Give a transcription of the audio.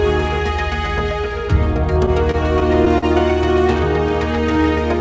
(no speech)